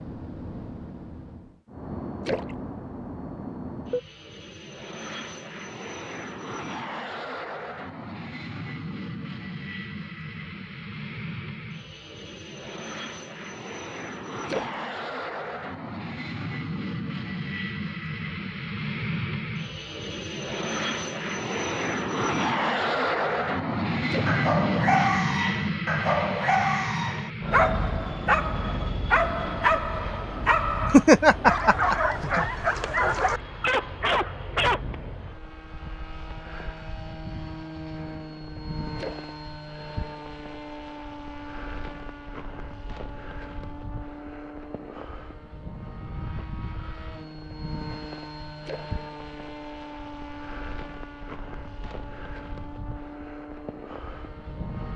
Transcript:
(no speech)